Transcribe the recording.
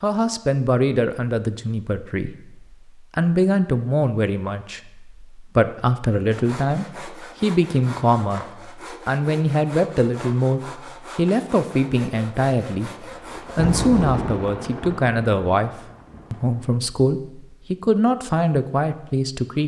Her husband buried her under the juniper tree and began to mourn very much. But after a little time, he became calmer, and when he had wept a little more, he left off weeping entirely, and soon afterwards he took another wife. Home from school, he could not find a quiet place to creep